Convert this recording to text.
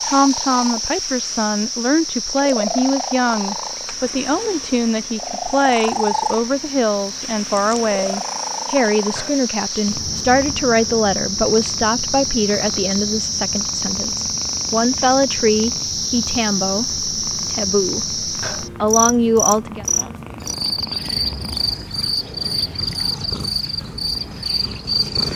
Tom Tom, the piper's son, learned to play when he was young, but the only tune that he could play was Over the Hills and Far Away. Harry, the schooner captain, started to write the letter, but was stopped by Peter at the end of the second sentence. One fell a tree, he taboo, along you altogether.